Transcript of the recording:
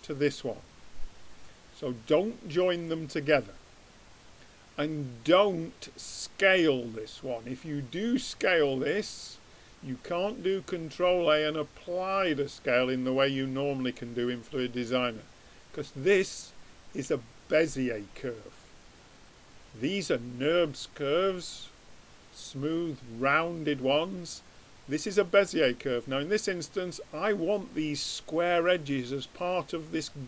to this one. So don't join them together. And don't scale this one. If you do scale this, you can't do Control A and apply the scale in the way you normally can do in Fluid Designer, because this is a Bezier curve. These are NURBS curves, smooth, rounded ones. This is a Bezier curve. Now in this instance, I want these square edges as part of this